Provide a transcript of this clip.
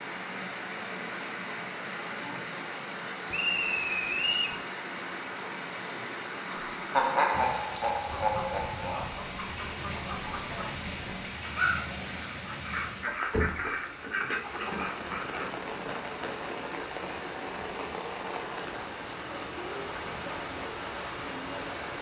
(no speech)